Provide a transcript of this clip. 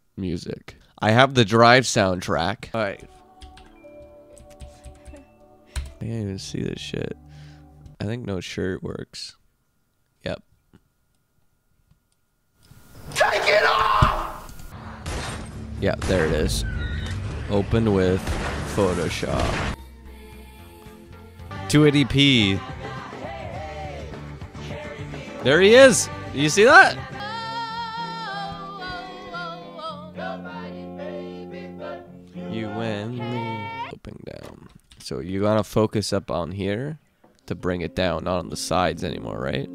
music. I have the Drive soundtrack. Alright. I can't even see this shit. I think no shirt works. Yep. Take it off! Yeah, there it is. Open with Photoshop. 280p. There he is! You see that? You and me. Open down. So you gotta focus up on here to bring it down, not on the sides anymore, right?